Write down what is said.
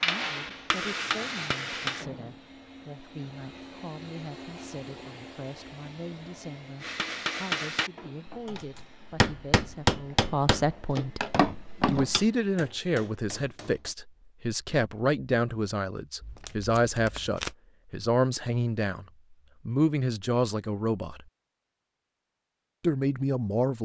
But it's so nice to consider what we might calmly have considered on the first Monday in December, how this could be avoided, but events have moved past that point. He was seated in a chair with his head fixed, his cap right down to his eyelids, his eyes half shut, his arms hanging down, moving his jaws like a robot. Made me a marvel.